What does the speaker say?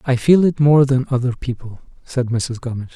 "I feel it more than other people," said Mrs. Gummidge.